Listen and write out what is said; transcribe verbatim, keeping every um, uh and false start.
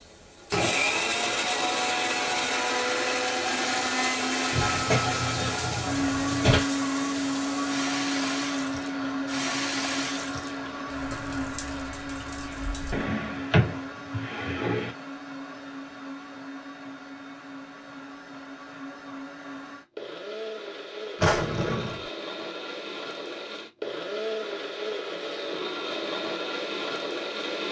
(no speech)